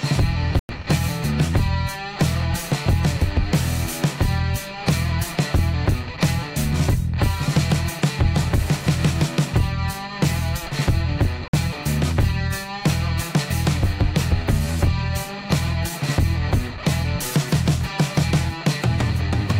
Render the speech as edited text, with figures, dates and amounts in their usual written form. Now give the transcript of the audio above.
(no speech)